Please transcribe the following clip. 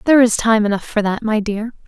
There is time enough for that, my dear.